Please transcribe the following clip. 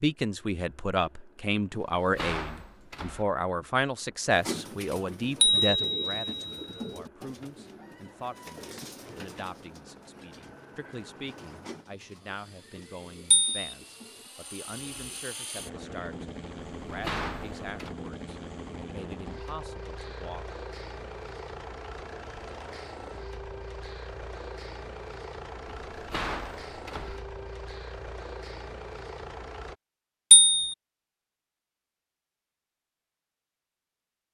Beacons we had put up came to our aid, and for our final success we owe a deep debt of gratitude to our prudence and thoughtfulness in adopting this expedient. Strictly speaking, I should now have been going in advance, but the uneven surface at the start and the rapid pace afterwards made it impossible to walk.